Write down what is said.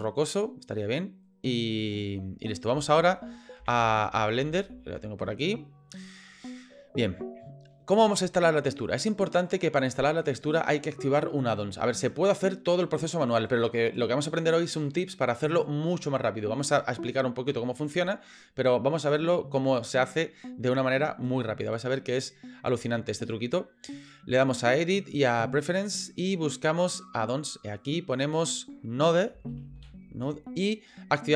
rocoso, estaría bien. Y listo, vamos ahora a Blender, lo tengo por aquí. Bien, ¿cómo vamos a instalar la textura? Es importante que para instalar la textura hay que activar un add-ons. A ver, se puede hacer todo el proceso manual, pero lo que vamos a aprender hoy son tips para hacerlo mucho más rápido. Vamos a explicar un poquito cómo funciona, pero vamos a verlo cómo se hace de una manera muy rápida. Vais a ver que es alucinante este truquito. Le damos a Edit y a Preference y buscamos add-ons. Aquí ponemos Node y activamos